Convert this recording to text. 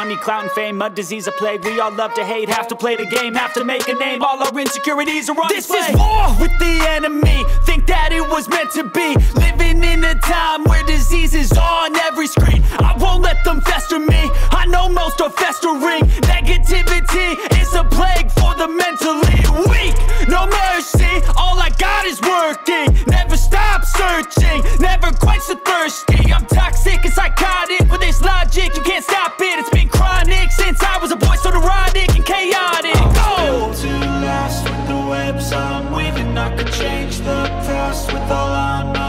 Money, clout, and fame, a disease, a plague. We all love to hate, have to play the game, have to make a name. All our insecurities are on display. This is war with the enemy. Think that it was meant to be. Living in a time where disease is on every screen. I won't let them fester me. I know most are festering. Negativity is a plague for the mentally weak. No mercy, all I got is working. Never stop searching, never quench the thirsty. I'm toxic and psychotic, with this logic you can't stop it. It's been chronic since I was a boy, so neurotic and chaotic. I'm built to last with the webs I'm weaving. I could change the past with all I'm not.